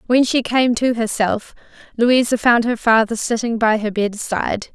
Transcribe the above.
When she came to herself, Louisa found her father sitting by her bedside.